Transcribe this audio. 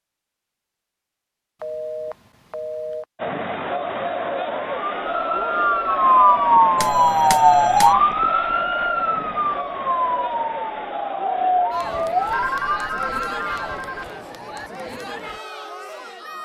(no speech)